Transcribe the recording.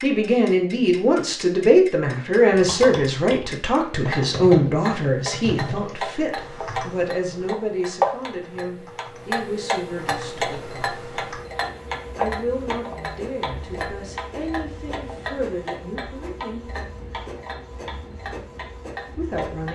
He began indeed once to debate the matter, and assert his right to talk to his own daughter as he thought fit. But as nobody seconded him, he was soon reduced to it. I will not dare to press anything further that you permit me. Without running